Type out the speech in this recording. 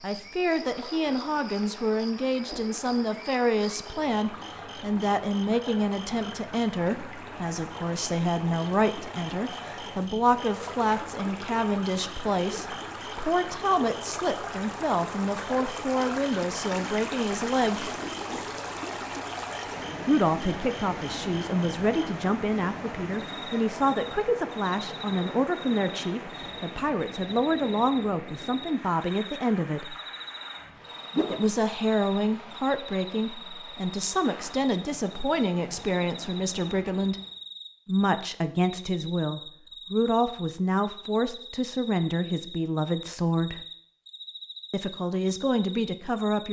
I feared that he and Hoggins were engaged in some nefarious plan, and that in making an attempt to enter, as of course they had no right to enter, the block of flats in Cavendish Place, poor Talbot slipped and fell from the 4th floor windowsill, breaking his leg. Rudolph had kicked off his shoes and was ready to jump in after Peter when he saw that, quick as a flash, on an order from their chief, the pirates had lowered a long rope with something bobbing at the end of it. It was a harrowing, heartbreaking, and to some extent a disappointing experience for Mr. Briggerland. Much against his will, Rudolph was now forced to surrender his beloved sword. Difficulty is going to be to cover up